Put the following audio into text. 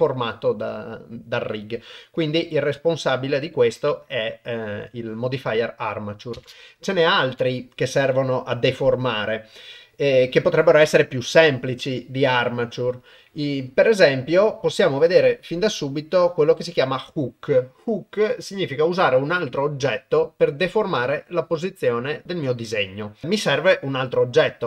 formato dal rig. Quindi il responsabile di questo è il modifier armature. Ce n'è altri che servono a deformare, che potrebbero essere più semplici di armature. Per esempio possiamo vedere fin da subito quello che si chiama hook. Hook significa usare un altro oggetto per deformare la posizione del mio disegno. Mi serve un altro oggetto.